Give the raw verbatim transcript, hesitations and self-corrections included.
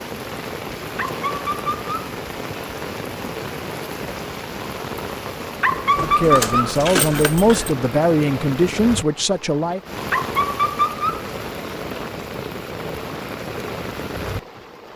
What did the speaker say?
Care of themselves under most of the varying conditions which such a life